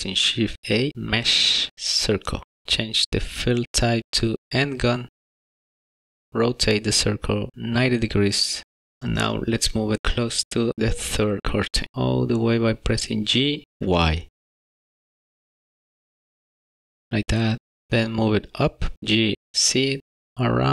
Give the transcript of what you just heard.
pressing Shift A, Mesh Circle. Change the fill type to N-gun. Rotate the circle 90 degrees. And now let's move it close to the third curtain, all the way by pressing G, Y. Like that. Then move it up, G, C, around